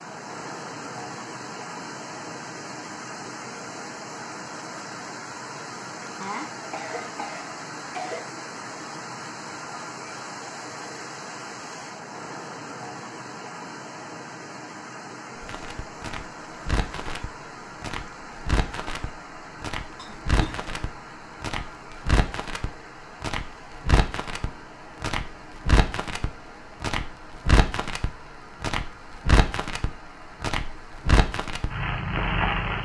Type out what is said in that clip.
(no speech)